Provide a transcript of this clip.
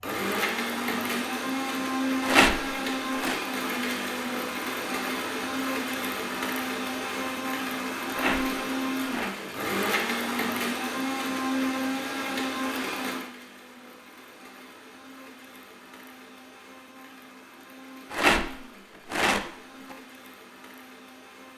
(no speech)